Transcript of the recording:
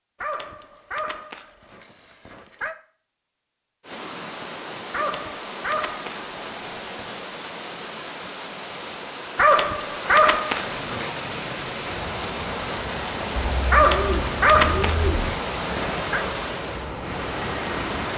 (no speech)